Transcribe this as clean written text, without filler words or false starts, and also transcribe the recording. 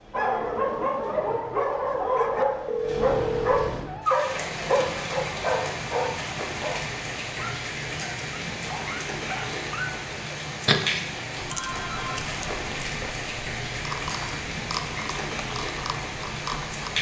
(no speech)